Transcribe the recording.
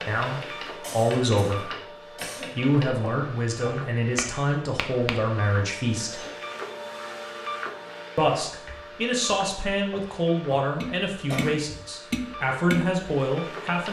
Now, all is over. You have learnt wisdom, and it is time to hold our marriage feast. Busk. In a saucepan with cold water and a few raisins. After it has boiled, half an